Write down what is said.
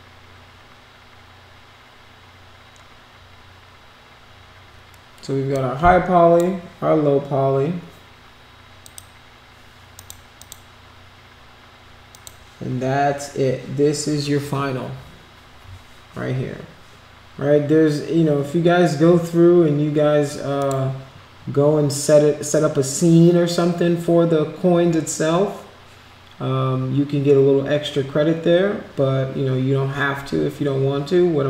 So we've got our high poly, our low poly, and that's it. This is your final right here. Right, there's, you know, if you guys go through and you guys go and set up a scene or something for the coins itself, you can get a little extra credit there, but you know, you don't have to if you don't want to. What